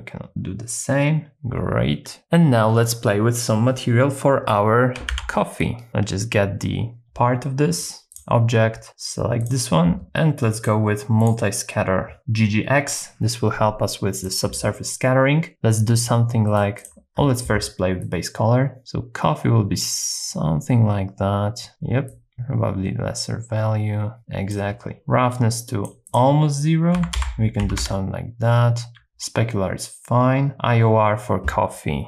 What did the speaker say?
can do the same. Great. And now let's play with some material for our coffee. Let's just get the part of this object, select this one, and let's go with multi-scatter GGX. This will help us with the subsurface scattering. Let's do something like, oh, let's first play with base color. So coffee will be something like that. Yep, probably lesser value. Exactly. Roughness to almost 0. We can do something like that. Specular is fine. IOR for coffee.